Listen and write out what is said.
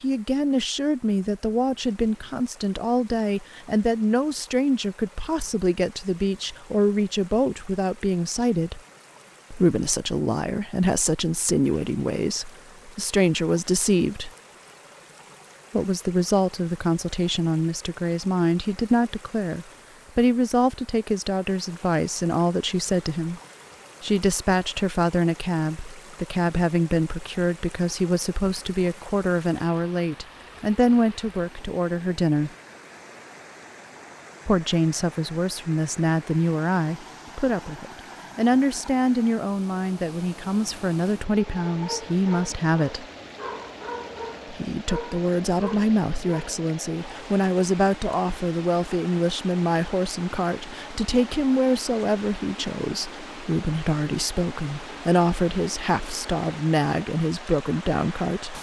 He again assured me that the watch had been constant all day, and that no stranger could possibly get to the beach or reach a boat without being sighted. Reuben is such a liar, and has such insinuating ways. The stranger was deceived. What was the result of the consultation on Mr. Gray's mind he did not declare, but he resolved to take his daughter's advice in all that she said to him. She dispatched her father in a cab, the cab having been procured because he was supposed to be a quarter of an hour late, and then went to work to order her dinner. Poor Jane suffers worse from this, Nat, than you or I. Put up with it, and understand in your own mind that when he comes for another 20 pounds, he must have it. He took the words out of my mouth, Your Excellency, when I was about to offer the wealthy Englishman my horse and cart, to take him wheresoever he chose. Reuben had already spoken, and offered his half-starved nag and his broken-down cart.